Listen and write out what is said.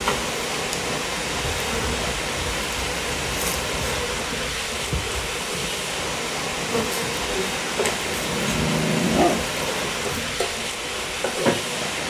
(no speech)